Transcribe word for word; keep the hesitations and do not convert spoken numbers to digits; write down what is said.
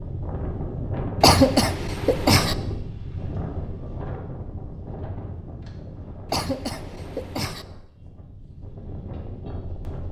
(no speech)